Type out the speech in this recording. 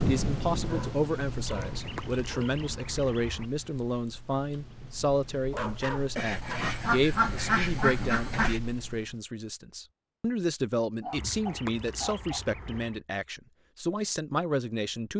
It is impossible to overemphasize what a tremendous acceleration Mr. Malone's fine, solitary, and generous act gave to the speedy breakdown of the administration's resistance. Under this development, it seemed to me that self-respect demanded action, so I sent my resignation to